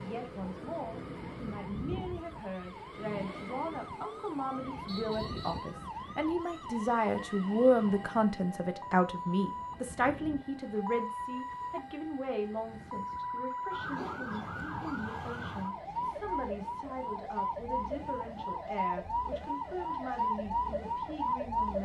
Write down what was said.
Yet once more, he might merely have heard that I had drawn up Uncle Marmaduke's will at the office, and he might desire to worm the contents of it out of me. The stifling heat of the Red Sea had given way long since to the refreshing coolness of the Indian Ocean. Somebody sidled up with a deferential air which confirmed my belief in the pea-green